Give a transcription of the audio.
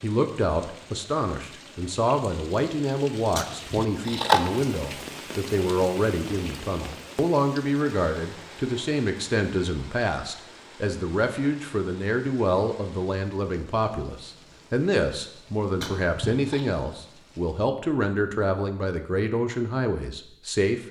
He looked out, astonished, and saw by the white enameled walks 20 feet from the window that they were already in the tunnel. No longer be regarded, to the same extent as in the past, as the refuge for the ne'er-do-well of the land-living populace. And this, more than perhaps anything else, will help to render traveling by the great ocean highways safe